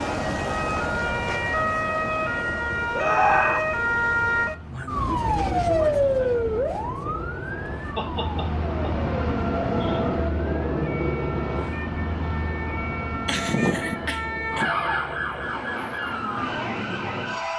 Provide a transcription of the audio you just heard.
(no speech)